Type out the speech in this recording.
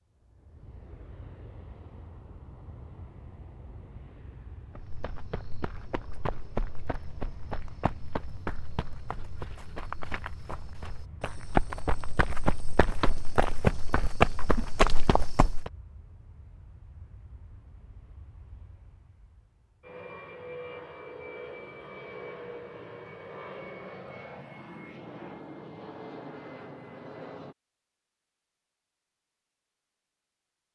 (no speech)